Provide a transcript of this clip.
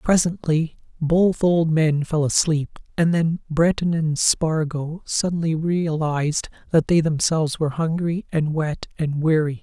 Presently, both old men fell asleep, and then Breton and Spargo suddenly realized that they themselves were hungry and wet and weary.